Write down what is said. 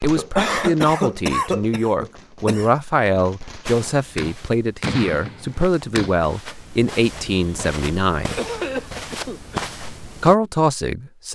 It was practically a novelty to New York when Raphael Josephi played it here superlatively well in 1879. Karl Tausig